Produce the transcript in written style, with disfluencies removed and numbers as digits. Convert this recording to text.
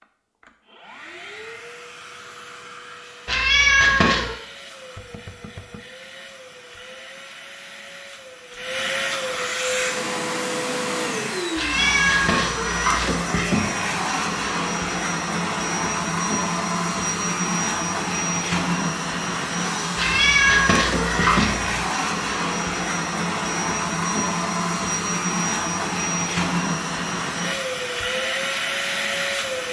(no speech)